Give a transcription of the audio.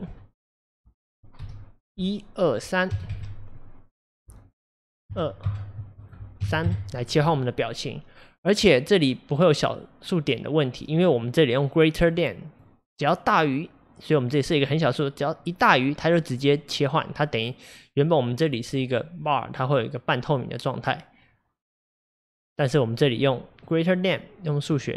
1、2、3，2、3来切换我们的表情，而且这里不会有小数点的问题，因为我们这里用 greater than， 只要大于，所以我们这里是一个很小数，只要一大于，它就直接切换，它等于原本我们这里是一个 bar， 它会有一个半透明的状态，但是我们这里用 greater than， 用数学